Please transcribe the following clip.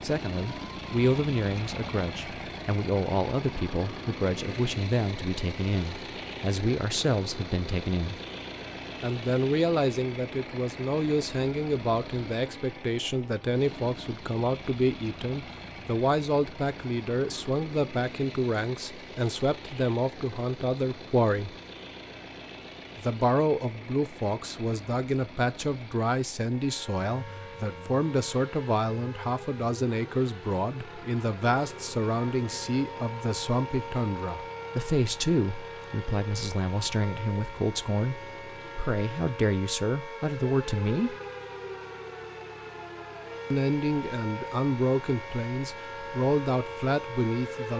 Secondly, we owe the Venerians a grudge, and we owe all other people the grudge of wishing them to be taken in, as we ourselves have been taken in. And then, realizing that it was no use hanging about in the expectation that any fox would come out to be eaten, the wise old pack leader swung the pack into ranks and swept them off to hunt other quarry. The burrow of Blue Fox was dug in a patch of dry, sandy soil that formed a sort of island 6 acres broad in the vast surrounding sea of the swampy tundra. "The face, too," replied Mrs. Lambole, staring at him with cold scorn. "Pray, how dare you, sir, utter the word to me?" Unending and unbroken plains rolled out flat beneath the